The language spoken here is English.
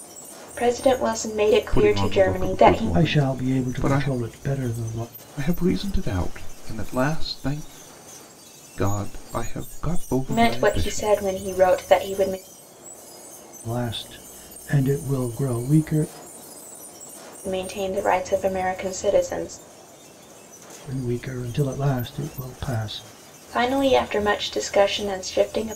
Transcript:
President Wilson made it clear to Germany that he... I shall be able to control it better than what... I have reason to doubt, and at last, thank God, I have got over my ambition. Meant what he said when he wrote that he would make... last, and it will grow weaker. Maintain the rights of American citizens. And weaker until at last it will pass. Finally, after much discussion and shifting